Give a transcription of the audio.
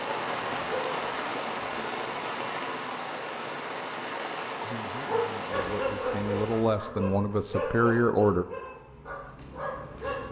he who didn't know what was being little less than one of a superior order